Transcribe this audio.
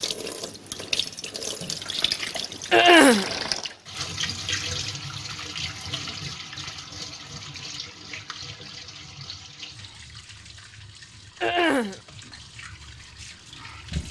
(no speech)